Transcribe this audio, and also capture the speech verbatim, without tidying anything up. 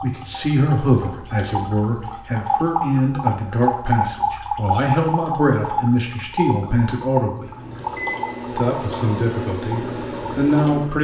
We could see her hover, as it were, at her end of the dark passage, while I held my breath and Mister Steele panted audibly. That was some difficulty. And now, pretty